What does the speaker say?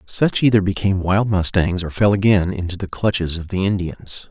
Such either became wild mustangs or fell again into the clutches of the Indians.